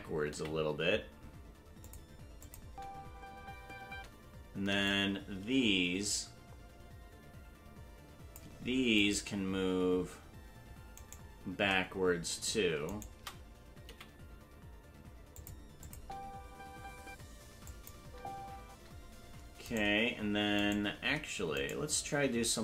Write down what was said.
backwards a little bit. And then these can move backwards too. Okay, and then actually, let's try to do something